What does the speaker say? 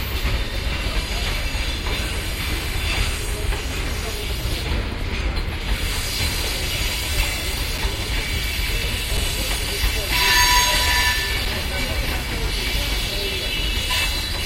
(no speech)